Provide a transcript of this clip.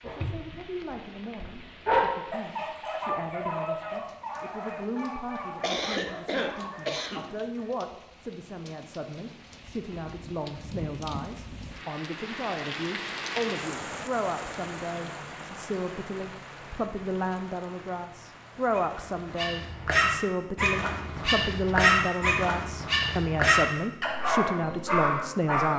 So, what do you like in the morning? If you can, she added in a whisper. It was a gloomy party that returned to the South Kingdom. I'll tell you what, said the Psammead suddenly, shooting out its long snail's eyes. I'm getting tired of you. All of you. Grow up someday, said Cyril bitterly, plumping the lamb down on the grass. Grow up someday, said Cyril bitterly, plumping the lamb down on the grass. Psammead suddenly, shooting out its long snail's eyes.